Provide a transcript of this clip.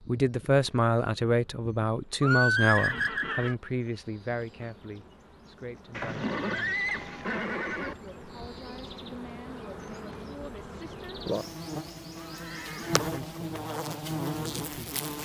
We did the first mile at a rate of about 2 miles an hour, having previously very carefully scraped and done. What?